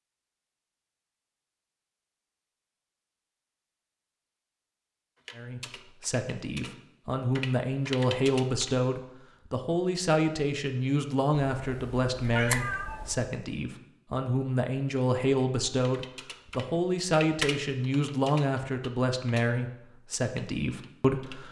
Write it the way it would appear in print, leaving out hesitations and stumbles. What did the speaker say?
Mary, second Eve, on whom the angel hail bestowed, the holy salutation used long after to blessed Mary, second Eve, on whom the angel hail bestowed, the holy salutation used long after to blessed Mary, second Eve.